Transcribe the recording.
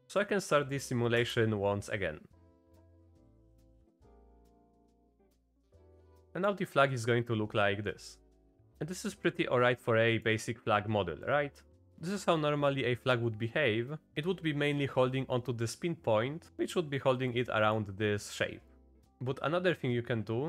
So I can start this simulation once again. And now the flag is going to look like this. And this is pretty alright for a basic flag model, right? This is how normally a flag would behave. It would be mainly holding onto the spin point, which would be holding it around this shape. But another thing you can do